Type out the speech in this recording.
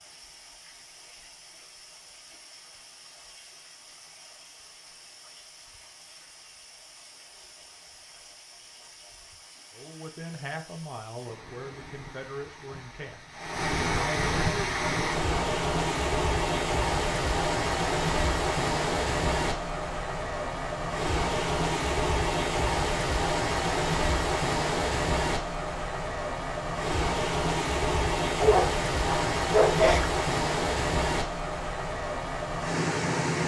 Within half a mile of where the Confederates were encamped.